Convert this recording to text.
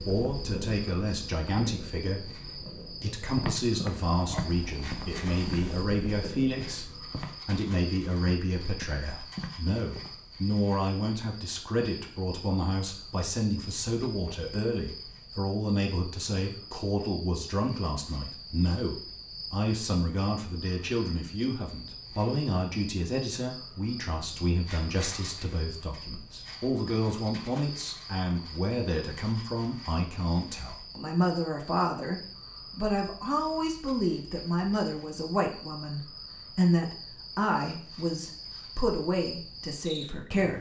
Or, to take a less gigantic figure, it compasses a vast region. It may be Arabia Felix, and it may be Arabia Petrea. No, nor I won't have discredit brought upon the house by sending for soda water early, for all the neighbourhood to say Caudle was drunk last night. No, I've some regard for the dear children if you haven't. Following our duty as editor, we trust we have done justice to both documents. All the girls want bonnets, and where they're to come from, I can't tell. My mother or father, but I've always believed that my mother was a white woman, and that I was put away to save her character.